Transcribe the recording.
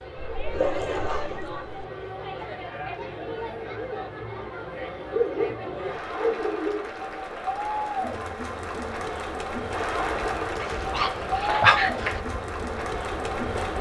(no speech)